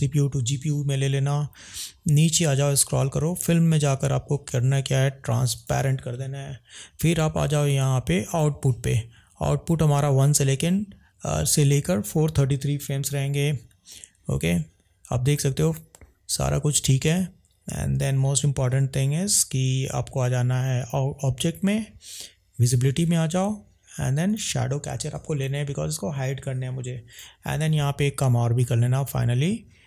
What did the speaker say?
CPU to GPU में ले लेना। नीचे आ जाओ, स्क्रॉल करो, फिल्म में जाकर आपको करना क्या है, ट्रांसपेरेंट कर देना है। फिर आप आ जाओ यहाँ पे आउटपुट पे। आउटपुट हमारा 1 से लेकर 433 फ्रेम्स रहेंगे। ओके, आप देख सकते हो सारा कुछ ठीक है। And then most important thing is कि आपको आ जाना है ऑब्जेक्ट में, विजिबिलिटी में आ जाओ एंड देन शैडो कैचर आपको लेने हैं बिकॉज इसको हाइड करने हैं मुझे। एंड देन यहाँ पे एक काम और भी कर लेना फाइनली,